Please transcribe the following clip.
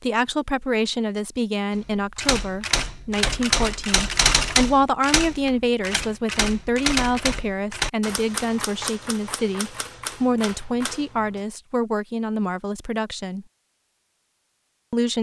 The actual preparation of this began in October 1914, and while the army of the invaders was within 30 miles of Paris and the big guns were shaking the city, more than 20 artists were working on the marvelous production.